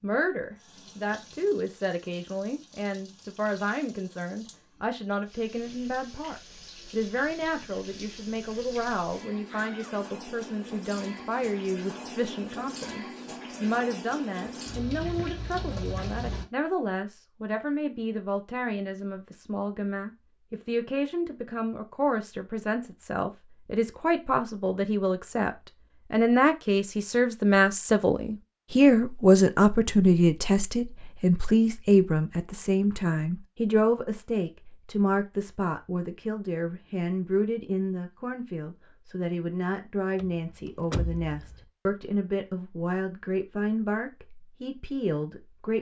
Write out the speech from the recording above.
Murder. That, too, is said occasionally, and, so far as I am concerned, I should not have taken it in bad part. It is very natural that you should make a little row when you find yourself with persons who don't inspire you with sufficient confidence. You might have done that, and no one would have troubled you on that account. Nevertheless, whatever may be the Voltairianism of the small gamin, if the occasion to become a chorister presents itself, it is quite possible that he will accept, and in that case he serves the mass civilly. Here was an opportunity to test it and please Abram at the same time. He drove a stake to mark the spot where the killdeer hen brooded in the cornfield, so that he would not drive Nancy over the nest. Worked in a bit of wild grapevine bark. He peeled